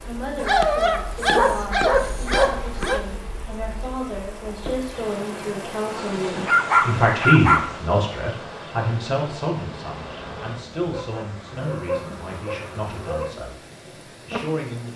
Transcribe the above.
My mother was and our father was just going to a council meeting. In fact, he, Nozdrev, had himself sold some, and still saw no reason why he should not have done so, assuring them that